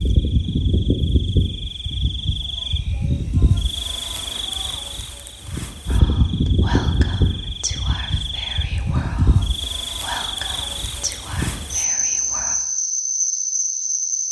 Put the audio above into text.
(no speech)